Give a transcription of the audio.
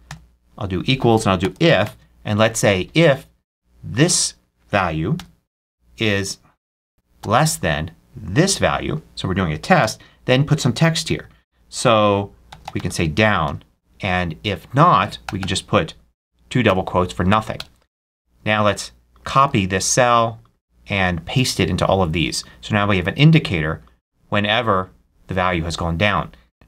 I'll do equals and I'll do if. And let's say if this value is less than this value, so we're doing a test, then put some text here. So we can say down, and if not, we can just put 2 double quotes for nothing. Now let's copy this cell and paste it into all of these. So now we have an indicator whenever the value has gone down.